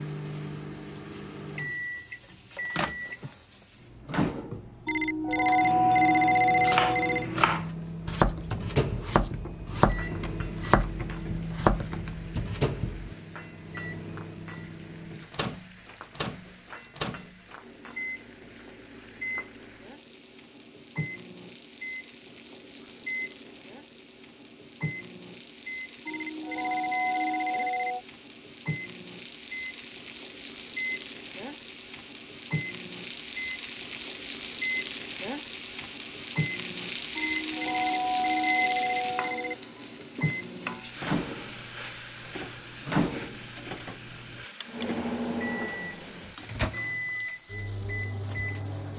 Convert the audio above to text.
(no speech)